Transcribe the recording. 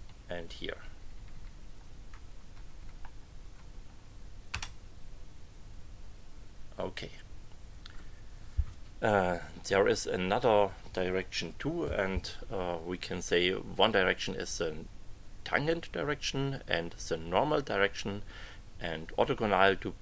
and here. Okay. There is another direction too, and we can say one direction is the tangent direction and the normal direction, and orthogonal to